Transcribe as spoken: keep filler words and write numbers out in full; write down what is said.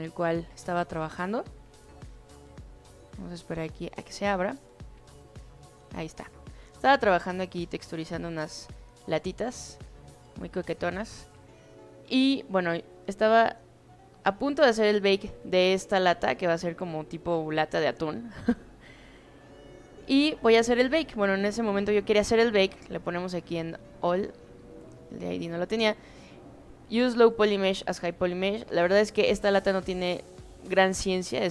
el cual estaba trabajando. Vamos a esperar aquí a que se abra. Ahí está. Estaba trabajando aquí texturizando unas latitas muy coquetonas. Y bueno, estaba a punto de hacer el bake de esta lata, que va a ser como tipo lata de atún. Y voy a hacer el bake. Bueno, en ese momento yo quería hacer el bake. Le ponemos aquí en all. El de I D no lo tenía. Use low polymesh as high polymesh. La verdad es que esta lata no tiene gran ciencia.